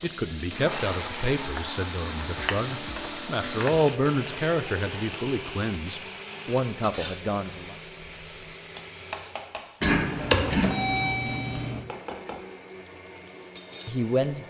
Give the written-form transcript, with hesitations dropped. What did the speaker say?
"It couldn't be kept out of the papers," said Dora with a shrug. "After all, Bernard's character had to be fully cleansed." One couple had gone to lunch. He went